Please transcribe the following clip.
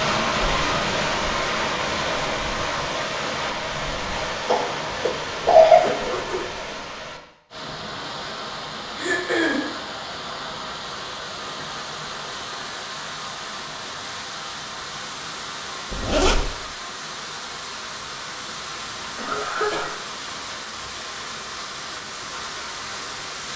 (no speech)